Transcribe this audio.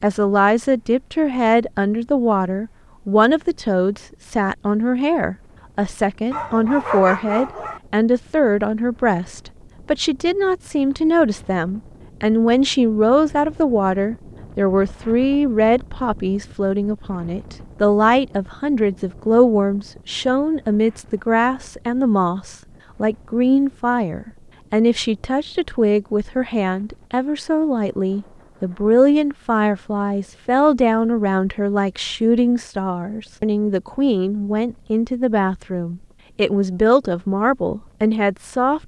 As Eliza dipped her head under the water, one of the toads sat on her hair, a second on her forehead, and a third on her breast. But she did not seem to notice them, and when she rose out of the water, there were 3 red poppies floating upon it. The light of hundreds of glowworms shone amidst the grass and the moss like green fire, and if she touched a twig with her hand ever so lightly, the brilliant fireflies fell down around her like shooting stars. The queen went into the bathroom. It was built of marble and had soft